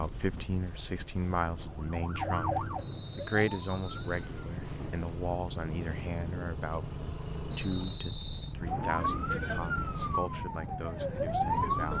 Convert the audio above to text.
about 15 or 16 miles of the main trunk. The grade is almost regular, and the walls on either hand are about 2,000 to 3,000 feet high, sculptured like those in Yosemite Valley.